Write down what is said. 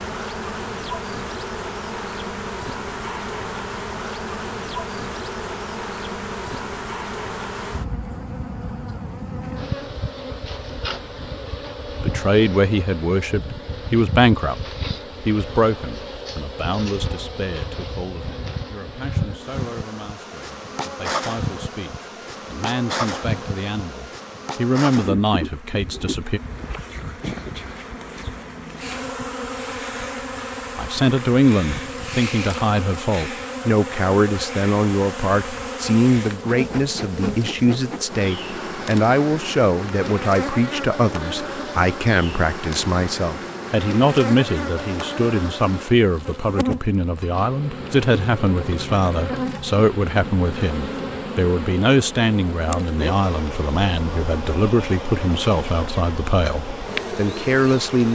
The trade where he had worshipped, he was bankrupt, he was broken, and a boundless despair took hold of him. You're a passion so overmastering that they stifle speech, and man sinks back to the animal. He remembered the night of Kate's disappearance. I sent her to England, thinking to hide her fault. No cowardice then on your part, seeing the greatness of the issues at stake, and I will show that what I preach to others, I can practice myself. Had he not admitted that he stood in some fear of the public opinion of the island? As it had happened with his father, so it would happen with him. There would be no standing ground in the island for the man who had deliberately put himself outside the pale. Then carelessly